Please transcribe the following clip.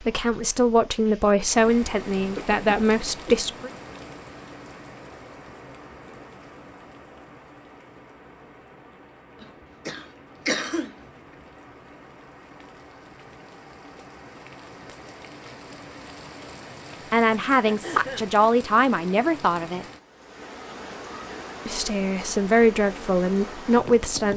The Count was still watching the boy so intently that that most discreet And I'm having such a jolly time, I never thought of it. Mysterious and very dreadful, and notwithstanding